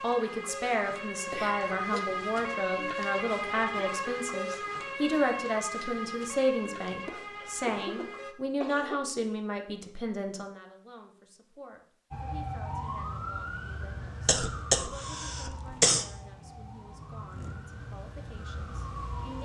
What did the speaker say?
all we could spare from the supply of our humble wardrobe and our little casual expenses, he directed us to put into the savings bank, saying we knew not how soon we might be dependent on that alone for support, for he felt he had not long to be with us. What would become of our inheritance when he was gone, and its qualifications?